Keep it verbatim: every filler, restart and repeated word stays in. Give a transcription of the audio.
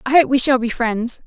I hope we shall be friends.